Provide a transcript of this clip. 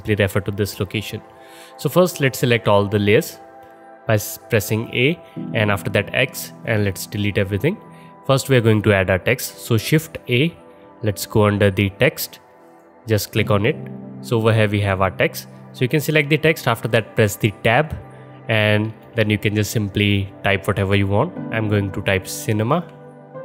refer to this location. So first let's select all the layers by pressing A and after that X, and let's delete everything. First we are going to add our text. So Shift A, let's go under the text, just click on it. So over here we have our text. So you can select the text, after that press the tab, and then you can just simply type whatever you want. I'm going to type cinema.